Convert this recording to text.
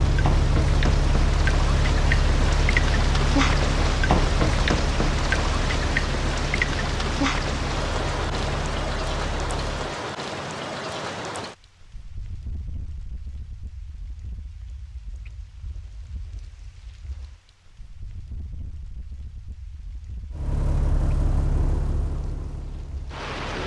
(no speech)